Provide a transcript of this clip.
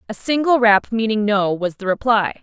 A single rap meaning no was the reply.